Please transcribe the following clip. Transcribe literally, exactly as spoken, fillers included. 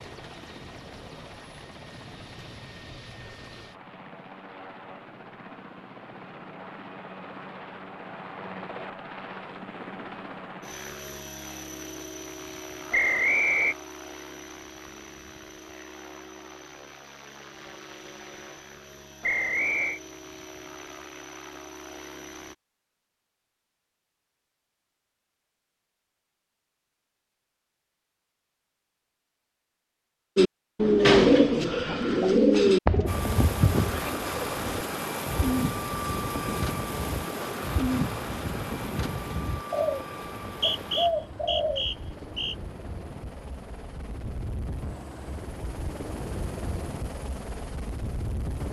(no speech)